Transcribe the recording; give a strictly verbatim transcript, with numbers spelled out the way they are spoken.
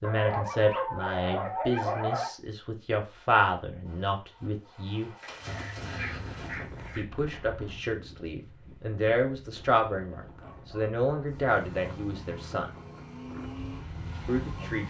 The American said, "My business is with your father, not with you." He pushed up his shirt sleeve, and there was the strawberry mark, so they no longer doubted that he was their son. Through the tree